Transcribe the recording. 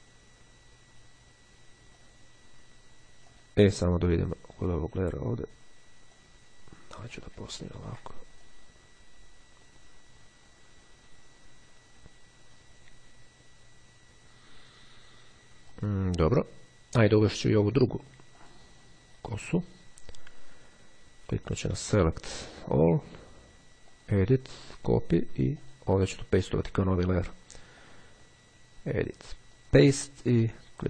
Samo da vidimo kod ovog lera ovdje. Hoću da posnijem ovako. Dobro. Ajde, uvešću i ovu drugu kosu. Kliknut ću na Select All, Edit, Copy i ovdje ću to pastovati kao novi layer. Edit, Paste i